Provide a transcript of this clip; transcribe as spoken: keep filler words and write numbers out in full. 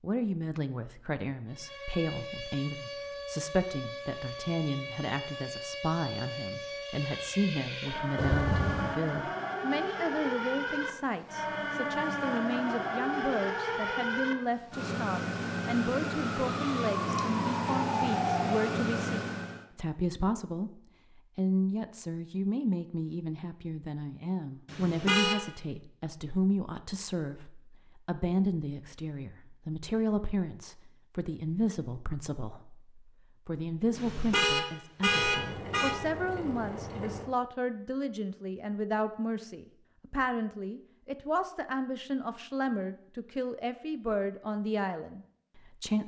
"What are you meddling with?" cried Aramis, pale with anger, suspecting that D'Artagnan had acted as a spy on him and had seen him with Madame de Longueville. Many other revolting sights, such as the remains of young birds that had been left to starve, and birds with broken legs and deformed beaks, were to be seen. "It's happy as possible. And yet, sir, you may make me even happier than I am. Whenever you hesitate as to whom you ought to serve, abandon the exterior, the material appearance, for the invisible principle. For the invisible principle is everything." For several months they slaughtered diligently and without mercy. Apparently, it was the ambition of Schlemmer to kill every bird on the island. Chance